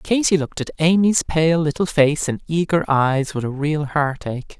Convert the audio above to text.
Katie looked at Amy's pale little face and eager eyes with a real heartache.